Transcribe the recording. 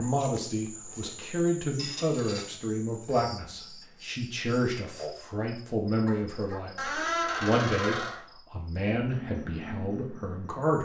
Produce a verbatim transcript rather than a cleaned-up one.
Modesty was carried to the other extreme of blackness. She cherished a frightful memory of her life. One day, a man had beheld her guard